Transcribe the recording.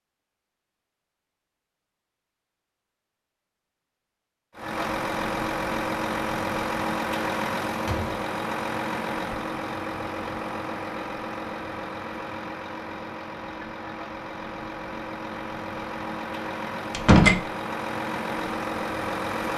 (no speech)